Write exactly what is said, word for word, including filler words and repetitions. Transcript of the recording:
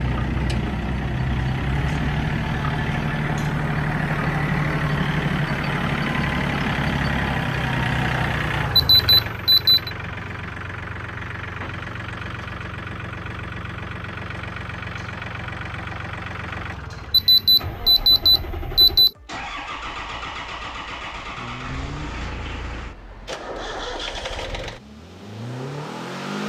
(no speech)